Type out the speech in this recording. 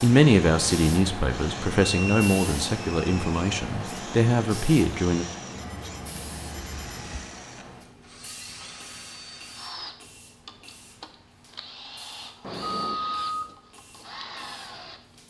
In many of our city newspapers professing no more than secular information, there have appeared during the